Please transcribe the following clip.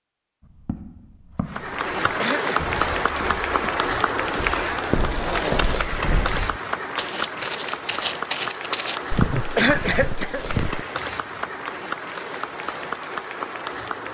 (no speech)